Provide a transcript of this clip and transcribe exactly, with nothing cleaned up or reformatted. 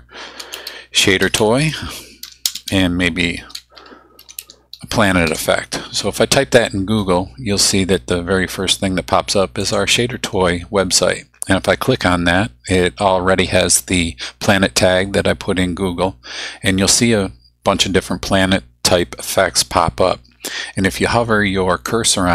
shader toy and maybe a planet effect. So if I type that in Google, you'll see that the very first thing that pops up is our shader toy website. And if I click on that, it already has the planet tag that I put in Google, and you'll see a bunch of different planet type effects pop up. And if you hover your cursor on